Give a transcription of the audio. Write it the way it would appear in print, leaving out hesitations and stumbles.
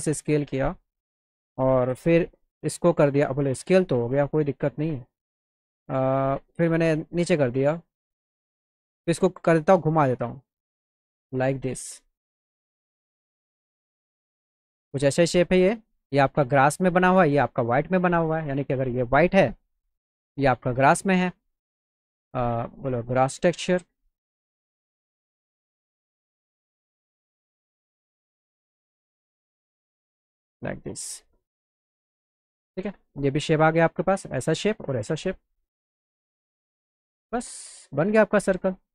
से स्केल किया और फिर इसको कर दिया, बोले स्केल तो हो गया, कोई दिक्कत नहीं है। फिर मैंने नीचे कर दिया, फिर इसको कर देता हूँ, घुमा देता हूँ लाइक दिस। कुछ ऐसा शेप है ये आपका ग्रास में बना हुआ है, ये आपका वाइट में बना हुआ है, यानी कि अगर ये वाइट है ये आपका ग्रास में है। बोलो ग्रास टेक्सचर, लाइक दिस, ठीक है। ये भी शेप आ गया आपके पास, ऐसा शेप और ऐसा शेप, बस बन गया आपका सर्कल।